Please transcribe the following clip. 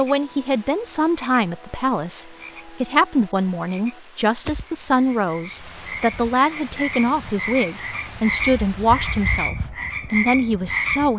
When he had been some time at the palace, it happened one morning, just as the sun rose, that the lad had taken off his wig, and stood and washed himself, and then he was so